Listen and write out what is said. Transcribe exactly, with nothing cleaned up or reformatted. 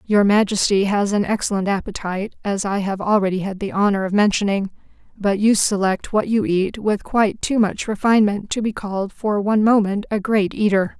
Your Majesty has an excellent appetite, as I have already had the honor of mentioning, but you select what you eat with quite too much refinement to be called for one moment a great eater.